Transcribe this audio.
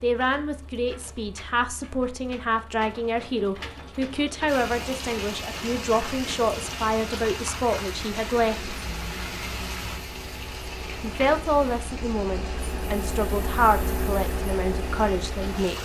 They ran with great speed, half supporting and half dragging our hero, who could however distinguish a few dropping shots fired about the spot which he had left. He felt all this at the moment, and struggled hard to collect an amount of courage that would make